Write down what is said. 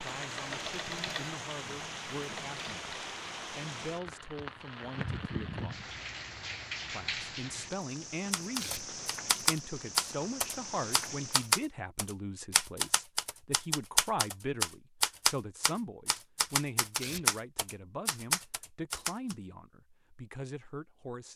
cries on the shipping in the harbor were at half-mast, and bells tolled from 1 to 3 o'clock. Class in spelling and reading, and took it so much to heart when he did happen to lose his place that he would cry bitterly, so that some boys, when they had gained the right to get above him, declined the honor because it hurt Horace's